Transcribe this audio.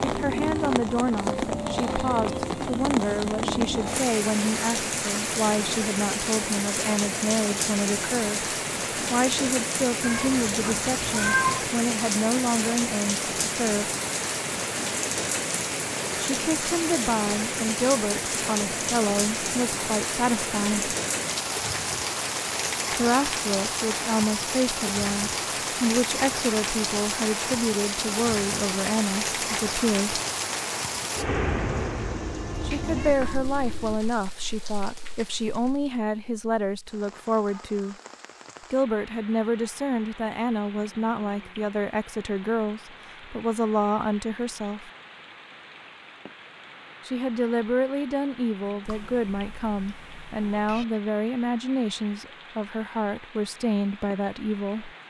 Her hand on the doorknob, she paused to wonder what she should say when he asked her why she had not told him of Anna's marriage when it occurred, why she had still continued the deception when it had no longer an end to serve. She kissed him goodbye, and Gilbert, on Estella, was quite satisfied. The rascals which Alma's face had worn, and which Exeter people had attributed to worry over Anna, disappeared. She could bear her life well enough, she thought, if she only had his letters to look forward to. Gilbert had never discerned that Anna was not like the other Exeter girls, but was a law unto herself. She had deliberately done evil that good might come, and now the very imaginations of her heart were stained by that evil.